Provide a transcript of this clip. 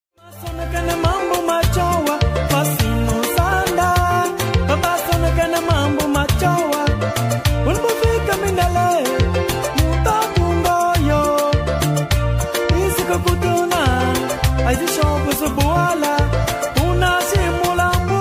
(no speech)